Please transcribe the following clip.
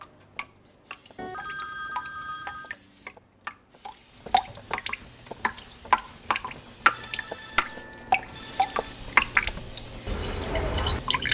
(no speech)